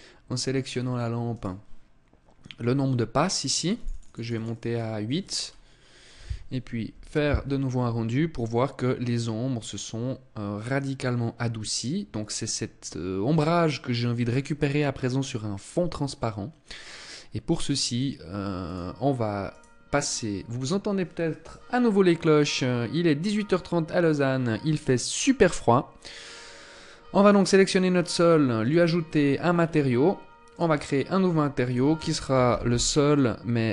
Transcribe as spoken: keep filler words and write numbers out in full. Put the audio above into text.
en sélectionnant la lampe, le nombre de passes ici, que je vais monter à huit, et puis faire de nouveau un rendu pour voir que les ombres se sont euh, radicalement adoucies. Donc c'est cet euh, ombrage que j'ai envie de récupérer à présent sur un fond transparent. Et pour ceci, euh, on va passer, vous entendez peut-être à nouveau les cloches, il est dix-huit heures trente à Lausanne, il fait super froid. On va donc sélectionner notre sol, lui ajouter un matériau. On va créer un nouveau matériau qui sera le sol, mais